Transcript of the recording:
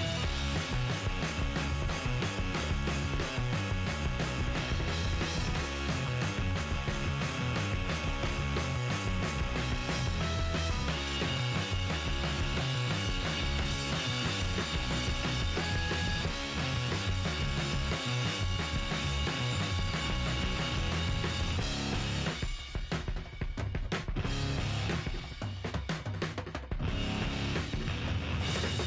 (no speech)